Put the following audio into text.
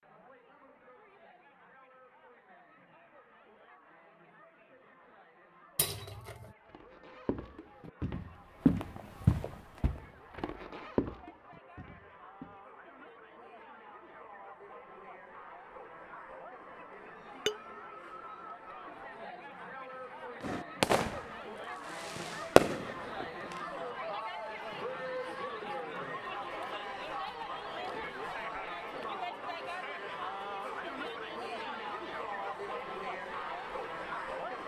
(no speech)